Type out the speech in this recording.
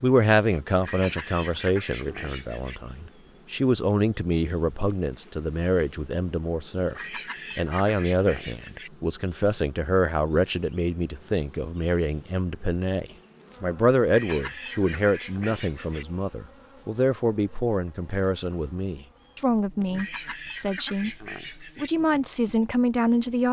We were having a confidential conversation, returned Valentine. She was owning to me her repugnance to the marriage with M. de Morcerf, and I, on the other hand, was confessing to her how wretched it made me to think of marrying M. de Penay. My brother Edward, who inherits nothing from his mother, will therefore be poor in comparison with me. "What's wrong of me?" said she. "Would you mind Susan coming down into the yard